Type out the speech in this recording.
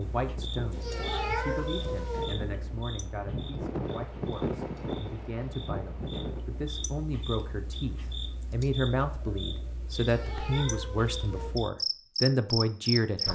white stone. She believed him, and the next morning got a piece of white quartz and began to bite him. But this only broke her teeth and made her mouth bleed, so that the pain was worse than before. Then the boy jeered at her